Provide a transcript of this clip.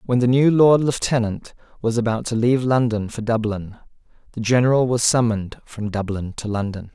When the new Lord Lieutenant was about to leave London for Dublin, the General was summoned from Dublin to London.